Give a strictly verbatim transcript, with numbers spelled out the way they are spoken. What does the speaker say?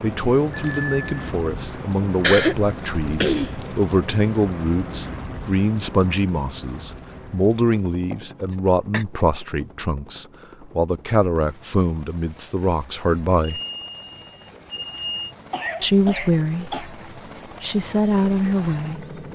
They toiled through the naked forest, among the wet black trees, over tangled roots, green spongy mosses, moldering leaves, and rotten prostrate trunks, while the cataract foamed amidst the rocks hard by. She was weary. She set out on her way,